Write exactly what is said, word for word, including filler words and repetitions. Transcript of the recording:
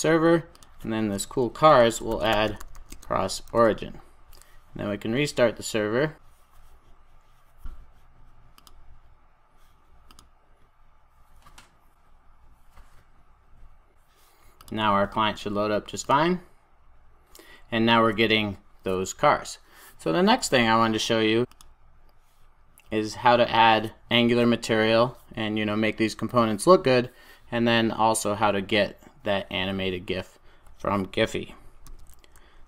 server, and then this cool cars will add cross origin. Then we can restart the server. Now our client should load up just fine. And now we're getting those cars. So the next thing I wanted to show you is how to add Angular material and you know make these components look good, and then also how to get that animated GIF from Giphy.